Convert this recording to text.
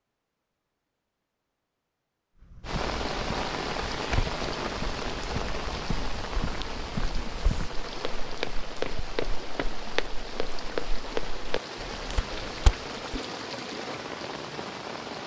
(no speech)